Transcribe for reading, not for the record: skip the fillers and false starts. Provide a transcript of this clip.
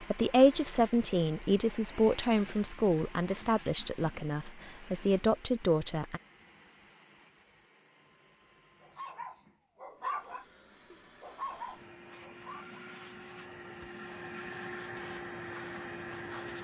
At the age of 17, Edith was brought home from school and established at Luckenough as the adopted daughter.